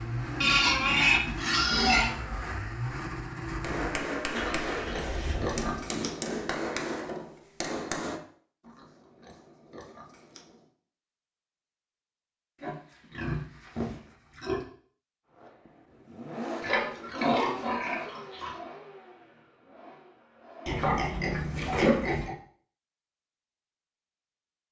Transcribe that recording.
(no speech)